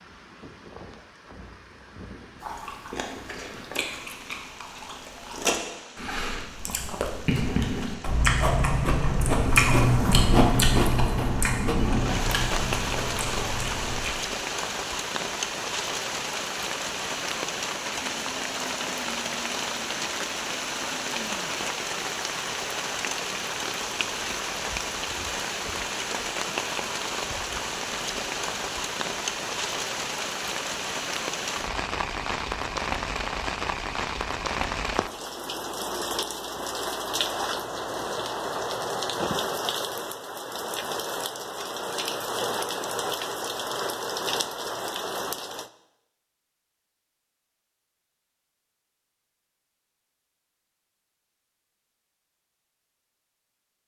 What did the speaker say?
(no speech)